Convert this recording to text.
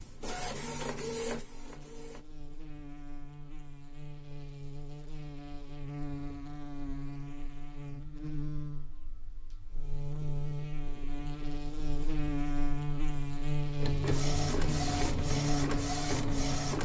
(no speech)